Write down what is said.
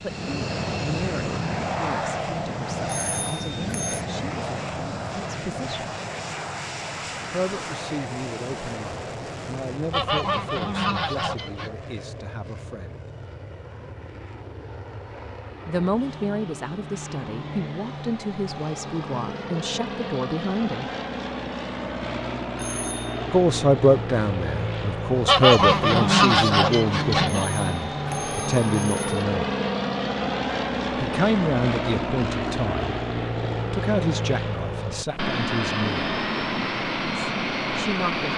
But Mary came to herself and was aware that she was in its position. Herbert received me with open arms, and I had never felt before so blessedly what it is to have a friend. The moment Mary was out of the study, he walked into his wife's boudoir and shut the door behind him. Of course I broke down there, and of course Herbert began seizing the warm grip of my hand, pretending not to know. He came round at the appointed time, took out his jackknife and sat down to his knee. She mocked him.